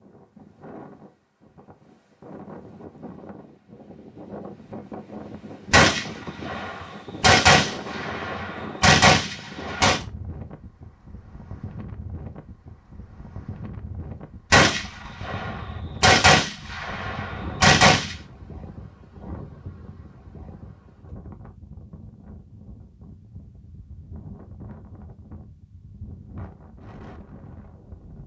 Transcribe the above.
(no speech)